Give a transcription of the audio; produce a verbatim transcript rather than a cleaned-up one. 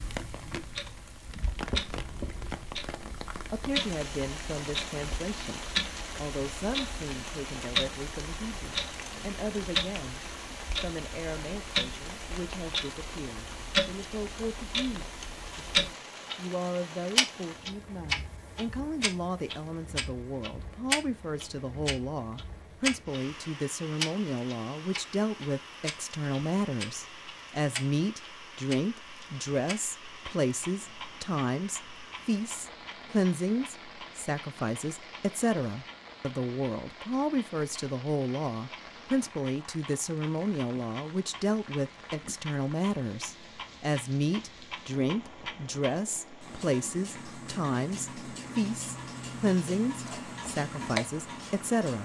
appear to have been from this translation, although some seem taken directly from the Hebrew, and others again from an Aramaic version which has disappeared. Filippo Portuguese. You are a very fortunate man. In calling the law the elements of the world, Paul refers to the whole law, principally to the ceremonial law which dealt with external matters, as meat, drink, dress, places, times, feasts, cleansings, sacrifices, et cetera of the world. Paul refers to the whole law, principally to the ceremonial law which dealt with external matters, as meat, drink, dress, places, times, feasts, cleansings, sacrifices, et cetera